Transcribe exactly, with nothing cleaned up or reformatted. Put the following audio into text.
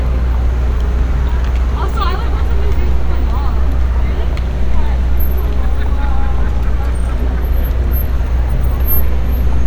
(no speech)